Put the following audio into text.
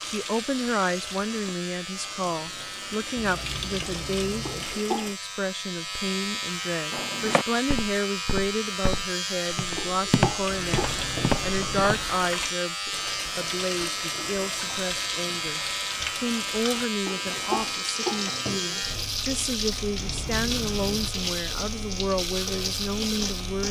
She opened her eyes wonderingly at his call, looking up with a dazed, appealing expression of pain and dread. Her splendid hair was braided about her head in a glossy coronet, and her dark eyes were ablaze with ill-suppressed anger. Came over me with an awful, sickening feeling, just as if we were standing alone somewhere out of the world where there was no need of words